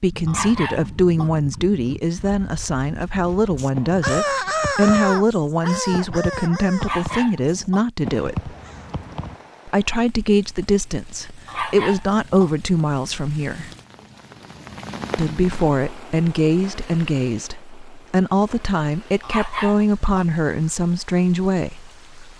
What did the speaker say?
Be conceited of doing one's duty is then a sign of how little one does it, and how little one sees what a contemptible thing it is not to do it. I tried to gauge the distance. It was not over 2 miles from here. I stood before it and gazed, and all the time it kept growing upon her in some strange way.